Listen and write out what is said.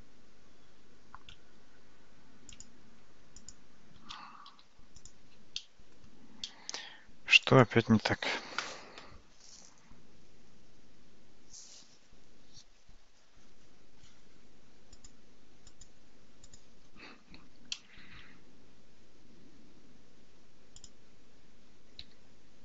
Что опять не так?